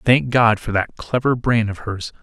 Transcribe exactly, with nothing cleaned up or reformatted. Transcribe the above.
Thank God for that clever brain of hers.